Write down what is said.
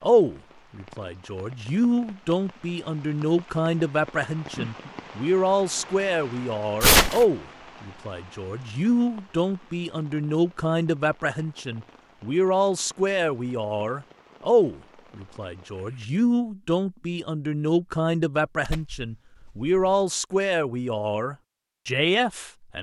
"Oh," replied George, "you don't be under no kind of apprehension. We're all square, we are." "Oh," replied George, "you don't be under no kind of apprehension. We're all square, we are." "Oh," replied George, "you don't be under no kind of apprehension. We're all square, we are." J.F.